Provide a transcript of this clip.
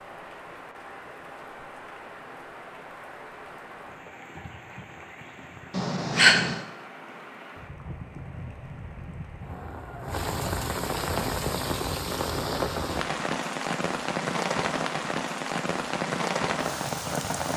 (no speech)